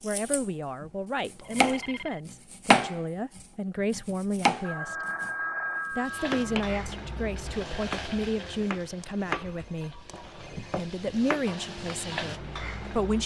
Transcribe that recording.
Wherever we are, we'll write and always be friends, said Julia, and Grace warmly acquiesced. That's the reason I asked Grace to appoint a committee of juniors and come out here with me. I intended that Miriam should play center. But when